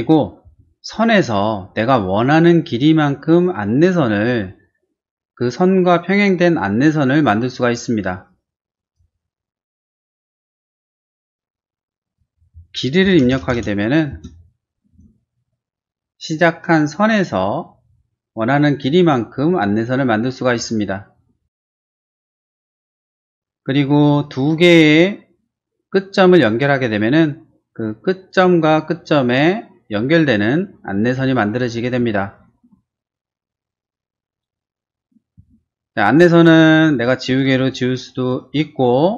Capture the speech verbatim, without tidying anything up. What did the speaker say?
그리고 선에서 내가 원하는 길이만큼 안내선을, 그 선과 평행된 안내선을 만들 수가 있습니다. 길이를 입력하게 되면은 시작한 선에서 원하는 길이만큼 안내선을 만들 수가 있습니다. 그리고 두 개의 끝점을 연결하게 되면은 그 끝점과 끝점에 연결되는 안내선이 만들어지게 됩니다. 안내선은 내가 지우개로 지울 수도 있고